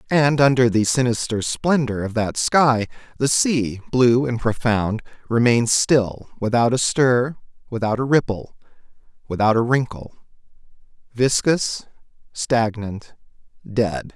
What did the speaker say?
And under the sinister splendor of that sky, the sea, blue and profound, remains still, without a stir, without a ripple, without a wrinkle. Viscous, stagnant, dead.